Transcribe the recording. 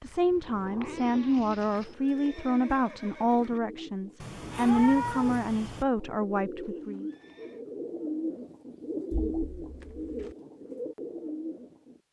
At the same time, sand and water are freely thrown about in all directions, and the newcomer and his boat are wiped with reeds.